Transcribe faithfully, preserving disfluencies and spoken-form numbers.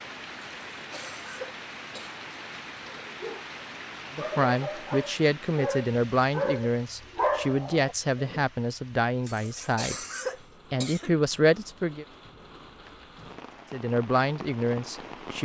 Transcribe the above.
The crime which she had committed in her blind ignorance, she would yet have the happiness of dying by his side. And if he was ready to forgive in her blind ignorance, she